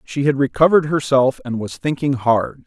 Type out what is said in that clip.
She had recovered herself and was thinking hard.